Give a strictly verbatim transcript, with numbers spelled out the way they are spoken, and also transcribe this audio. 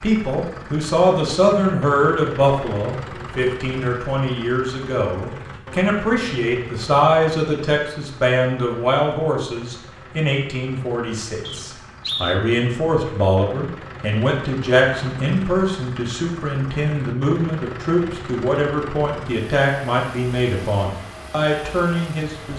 People who saw the southern herd of buffalo fifteen or twenty years ago can appreciate the size of the Texas band of wild horses in eighteen forty-six. I reinforced Bolivar and went to Jackson in person to superintend the movement of troops to whatever point the attack might be made upon by turning his